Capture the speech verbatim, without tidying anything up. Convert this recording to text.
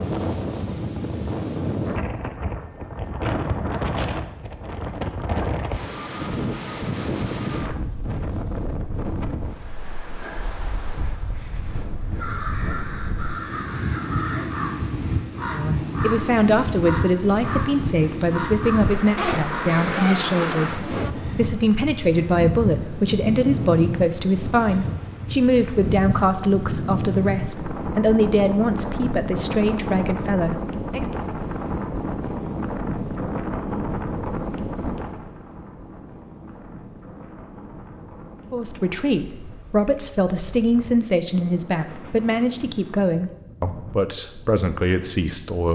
It was found afterwards that his life had been saved by the slipping of his knapsack down from his shoulders. This had been penetrated by a bullet which had entered his body close to his spine. She moved with downcast looks after the rest, and only dared once peep at this strange, ragged fellow. Next forced retreat, Roberts felt a stinging sensation in his back, but managed to keep going. But presently it ceased, although